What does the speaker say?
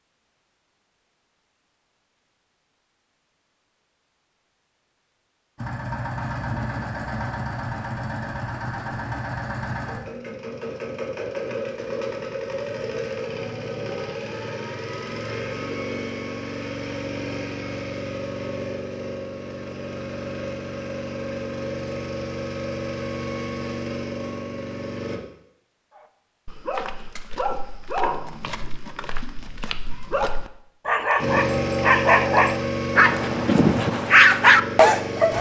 (no speech)